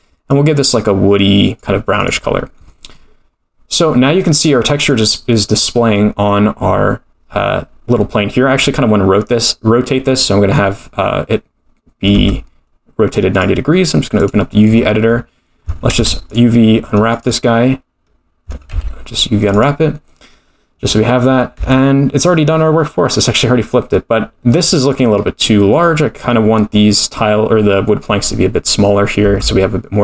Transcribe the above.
And we'll give this like a woody kind of brownish color. So now you can see our texture just is displaying on our little plane here. I actually kind of want to rotate this. So I'm going to have it be rotated 90 degrees. I'm just going to open up the UV editor. Let's just UV unwrap this guy. Just UV unwrap it, just so we have that. And it's already done our work for us. It's actually already flipped it, but this is looking a little bit too large. I kind of want these tile or the wood planks to be a bit smaller here, so we have a bit more